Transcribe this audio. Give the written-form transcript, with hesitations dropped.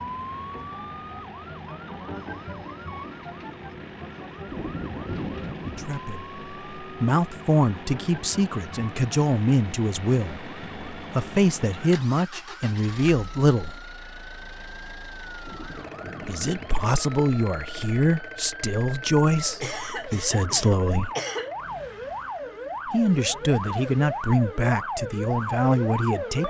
Intrepid, mouth formed to keep secrets and cajole men to his will, a face that hid much and revealed little. "Is it possible you are here still, Joyce?" he said slowly. He understood that he could not bring back to the old valley what he had taken